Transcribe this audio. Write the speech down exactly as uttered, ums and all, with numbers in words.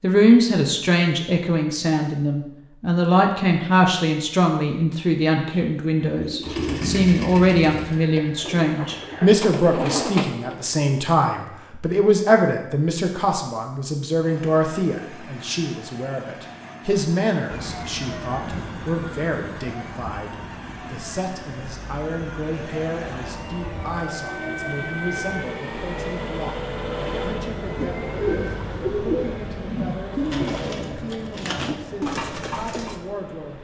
The rooms had a strange echoing sound in them, and the light came harshly and strongly in through the uncurtained windows, seeming already unfamiliar and strange. Mister Brooke was speaking at the same time, but it was evident that Mister Casaubon was observing Dorothea, and she was aware of it. His manners, she thought, were very dignified. The set of his iron grey hair and his deep eye sockets made him resemble a portrait block. Looking into the feathers, wardrobe